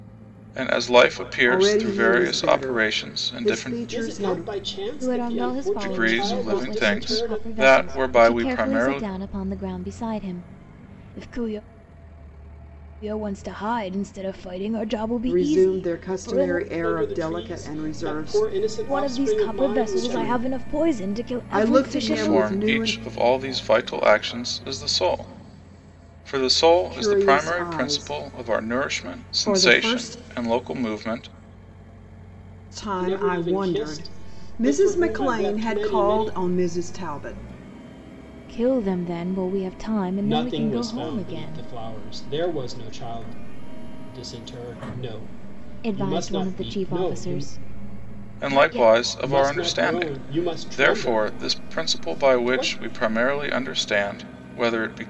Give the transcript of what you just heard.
And as life appears through various operations and different degrees of living things, that whereby we primarily down upon the ground beside him. If Kuya wants to hide instead of fighting, our job will be easy. Resumed their customary air of delicate and reserves. One of these copper vessels, I have enough poison to kill every fish in the world. Each of all these vital actions is the soul. For the soul is the primary principle of our nourishment, sensation, and local movement. Time I wondered. Mrs. McLean had called on Mrs. Talbot. Kill them then while we have time, and then we can go home again. The flowers. There was no child disinterred. No. Advised one of the chief officers. And likewise of our understanding. Therefore, this principle by which we primarily understand, whether it be